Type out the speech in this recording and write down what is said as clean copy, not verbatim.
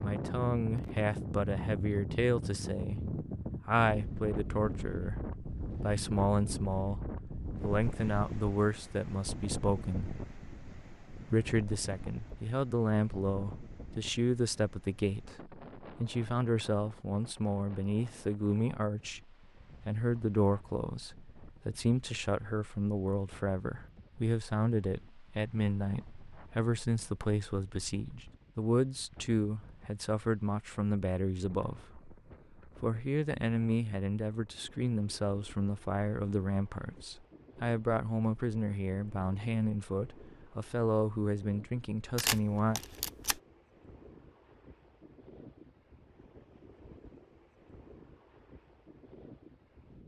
my tongue hath but a heavier tale to say. I play the torturer, by small and small, to lengthen out the worst that must be spoken. Richard II. He held the lamp low, to shew the step at the gate, and she found herself once more beneath the gloomy arch, and heard the door close, that seemed to shut her from the world forever. We have sounded it, at midnight, ever since the place was besieged. The woods, too, had suffered much from the batteries above, for here the enemy had endeavored to screen themselves from the fire of the ramparts. I have brought home a prisoner here, bound hand and foot, a fellow who has been drinking Tuscany wine.